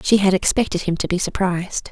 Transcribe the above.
She had expected him to be surprised.